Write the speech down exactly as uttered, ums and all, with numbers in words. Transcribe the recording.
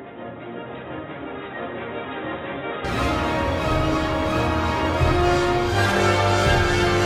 (no speech)